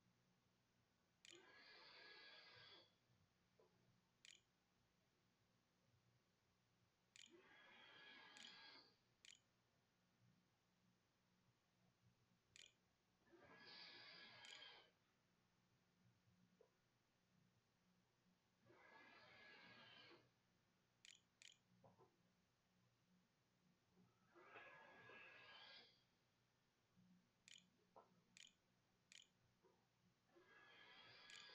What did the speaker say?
(no speech)